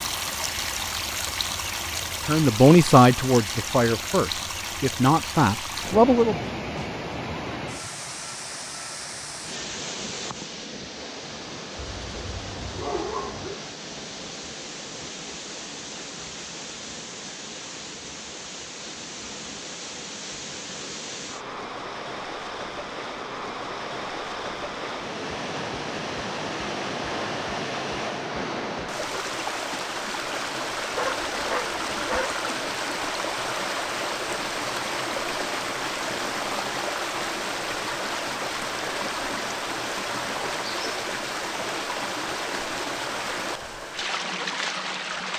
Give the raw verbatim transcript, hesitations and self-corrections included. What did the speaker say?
Turn the bony side towards the fire first. If not fat, rub a little.